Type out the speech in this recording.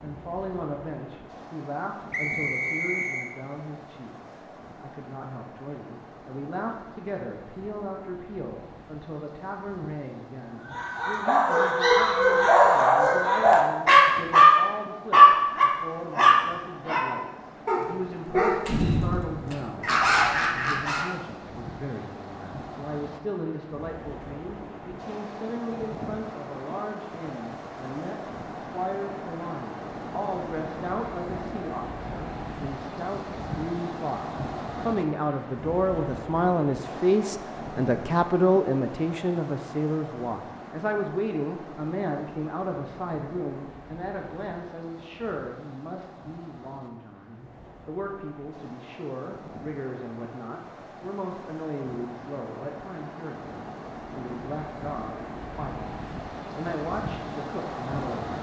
and falling on a bench, he laughed until the tears ran down his cheeks. I could not help joining, and we laughed together, peal after peal, until the tavern rang again. We laughed all the cliff before the reflected deadlight. He was impressed and startled now. His intention was very good. While I was still in this delightful train, we came suddenly in front of a large inn and met Squire Trelawney, all dressed out like a sea officer in stout green cloth, coming out of the door with a smile on his face and a capital imitation of a sailor's walk. As I was waiting, a man came out of a side room, and at a glance I was sure he must be Long John. The workpeople, to be sure, riggers and whatnot, were most annoyingly slow, at times irritable, and the black dog quiet. And I watched the cook narrowly.